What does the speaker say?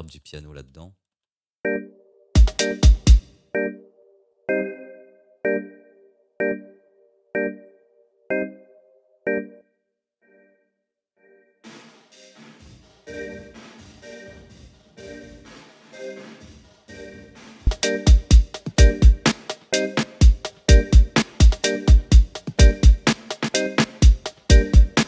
du piano là-dedans.